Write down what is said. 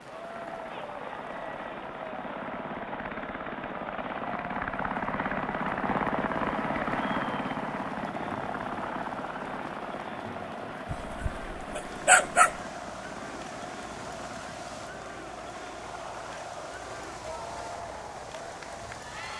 (no speech)